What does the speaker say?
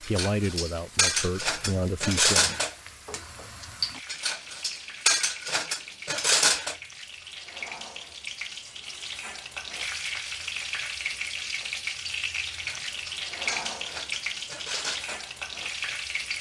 He alighted without much hurt beyond a few shots.